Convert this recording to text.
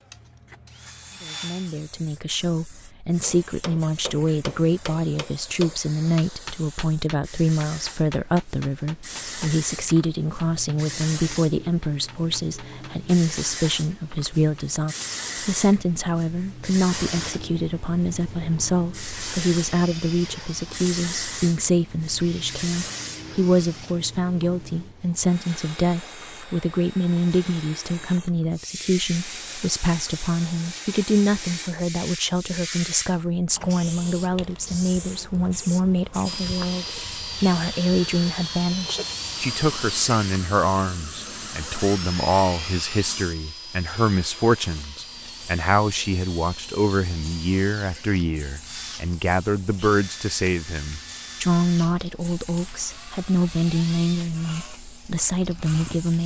There's men there to make a show, and secretly marched away the great body of his troops in the night to a point about 3 miles further up the river, where he succeeded in crossing with them before the emperor's forces had any suspicion of his real design. The sentence, however, could not be executed upon Mazeppa himself, for he was out of the reach of his accusers, being safe in the Swedish camp. He was, of course, found guilty, and sentence of death, with a great many indignities to accompany the execution, was passed upon him. He could do nothing for her that would shelter her from discovery and scorn among the relatives and neighbors who once more made all her world. Now her airy dream had vanished. She took her son in her arms and told them all his history and her misfortunes, and how she had watched over him year after year and gathered the birds to save him. Strong, knotted old oaks had no bending languor in them. The sight of them would give a man